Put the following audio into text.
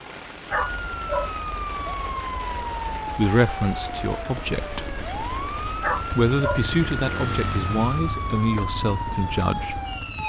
with reference to your object. Whether the pursuit of that object is wise, only yourself can judge.